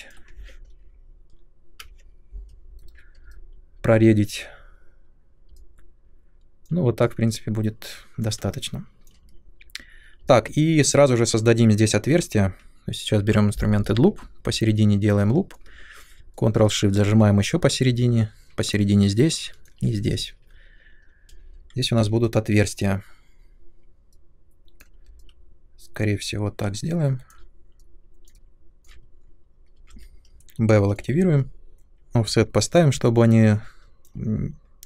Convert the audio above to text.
проредить. Ну, вот так, в принципе, будет достаточно. Так, и сразу же создадим здесь отверстие. Сейчас берем инструмент AddLoop, посередине делаем луп, Ctrl-Shift зажимаем еще посередине здесь и здесь. Здесь у нас будут отверстия. Скорее всего, так сделаем. Bevel активируем. Offset поставим, чтобы они